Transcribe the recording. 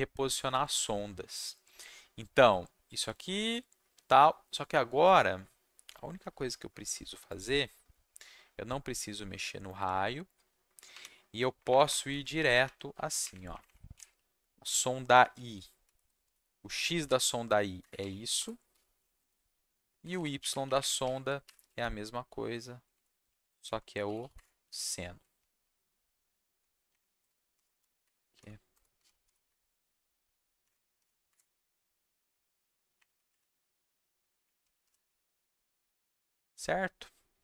reposicionar sondas. Então, isso aqui, tal. Só que agora, a única coisa que eu preciso fazer, eu não preciso mexer no raio e eu posso ir direto assim, ó. Sonda I. O x da sonda I é isso. E o y da sonda é a mesma coisa, só que é o seno. Aqui. Certo?